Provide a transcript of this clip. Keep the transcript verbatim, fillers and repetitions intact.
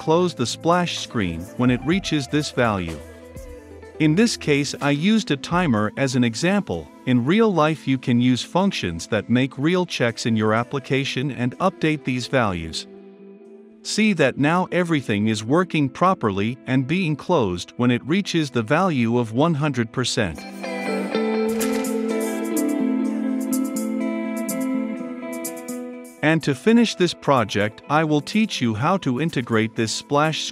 close the splash screen when it reaches this value. In this case I used a timer as an example. In real life you can use functions that make real checks in your application and update these values. See that now everything is working properly and being closed when it reaches the value of one hundred percent. And to finish this project, I will teach you how to integrate this splash